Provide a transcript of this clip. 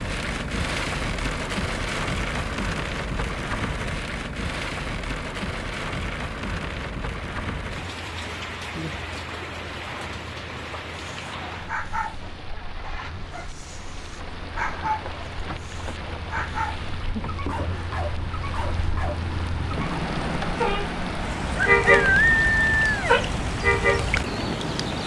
(no speech)